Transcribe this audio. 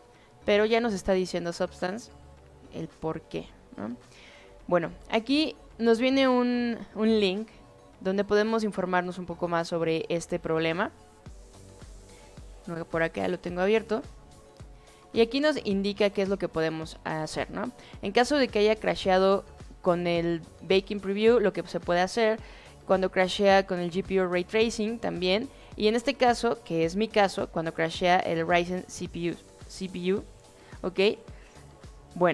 Pero ya nos está diciendo Substance el por qué, ¿no? Bueno, aquí nos viene un link donde podemos informarnos un poco más sobre este problema. Por acá lo tengo abierto. Y aquí nos indica qué es lo que podemos hacer, ¿no? En caso de que haya crasheado con el Baking Preview, lo que se puede hacer cuando crashea con el GPU Ray Tracing también. Y en este caso, que es mi caso, cuando crashea el Ryzen CPU. ¿Ok? Bueno,